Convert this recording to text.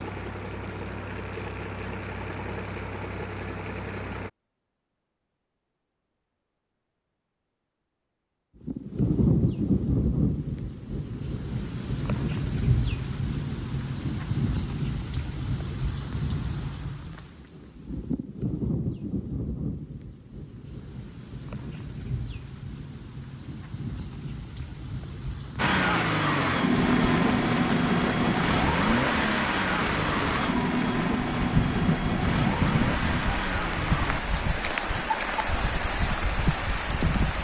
(no speech)